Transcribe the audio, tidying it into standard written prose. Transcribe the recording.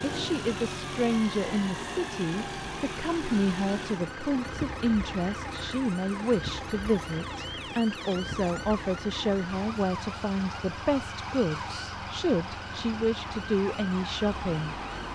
If she is a stranger in the city, accompany her to the points of interest she may wish to visit, and also offer to show her where to find the best goods, should she wish to do any shopping.